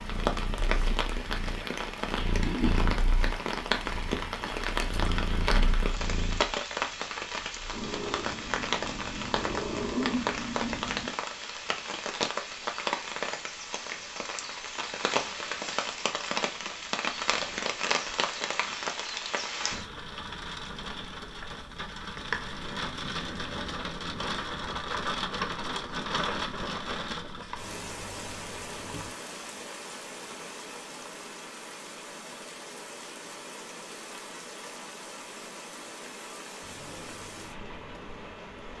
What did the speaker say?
(no speech)